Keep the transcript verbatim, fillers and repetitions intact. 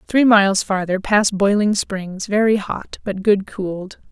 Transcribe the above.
Three miles farther, past Boiling Springs, very hot, but good cooled.